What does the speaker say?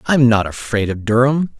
I'm not afraid of Durham.